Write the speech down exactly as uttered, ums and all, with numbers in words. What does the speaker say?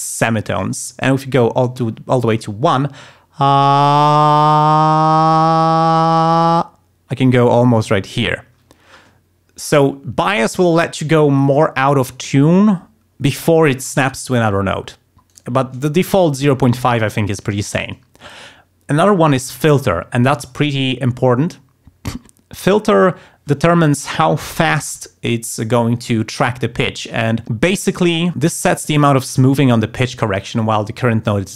semitones. And if you go all to all the way to one, uh, I can go almost right here. So bias will let you go more out of tune before it snaps to another note. But the default zero point five, I think, is pretty sane. Another one is filter, and that's pretty important. Filter determines how fast it's going to track the pitch, and basically this sets the amount of smoothing on the pitch correction while the current note